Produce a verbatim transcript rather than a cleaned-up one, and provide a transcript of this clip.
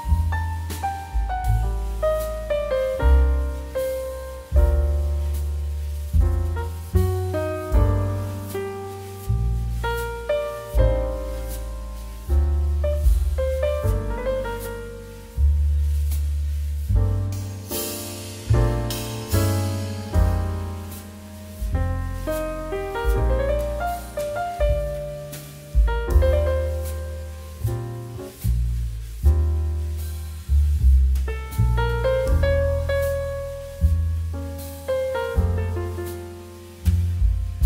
(no speech)